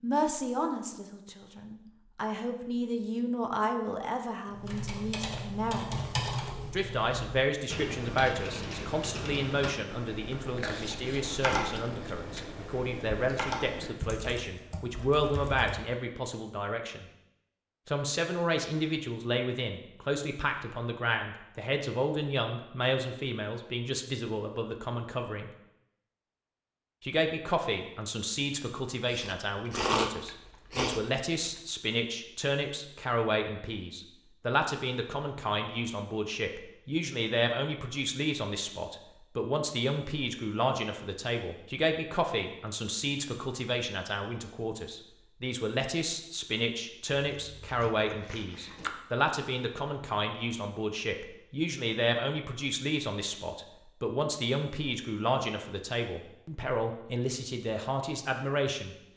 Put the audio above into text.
Mercy on us, little children. I hope neither you nor I will ever happen to meet a chimera. Drift ice of various descriptions about us is constantly in motion under the influence of mysterious surface and undercurrents, according to their relative depths of flotation, which whirl them about in every possible direction. Some 7 or 8 individuals lay within, closely packed upon the ground, the heads of old and young, males and females, being just visible above the common covering. She gave me coffee and some seeds for cultivation at our winter quarters. These were lettuce, spinach, turnips, caraway and peas, the latter being the common kind used on board ship. Usually they have only produced leaves on this spot, but once the young peas grew large enough for the table, she gave me coffee and some seeds for cultivation at our winter quarters. These were lettuce, spinach, turnips, caraway and peas, the latter being the common kind used on board ship. Usually they have only produced leaves on this spot, but once the young peas grew large enough for the table, peril elicited their heartiest admiration,